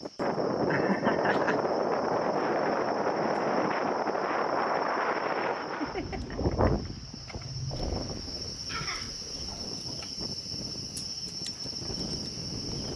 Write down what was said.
(no speech)